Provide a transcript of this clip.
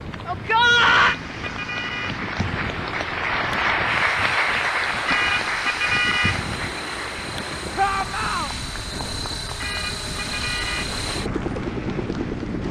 Oh, God! Come out!